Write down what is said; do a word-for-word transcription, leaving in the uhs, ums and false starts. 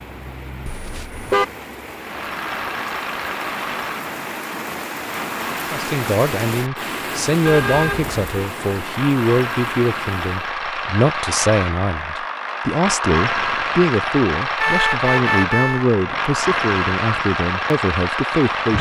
Trusting God and in Senor Don Quixote, for he will give you a kingdom, not to say an island. The ostler, being a fool, rushed violently down the road, vociferating after them, ever has the faith they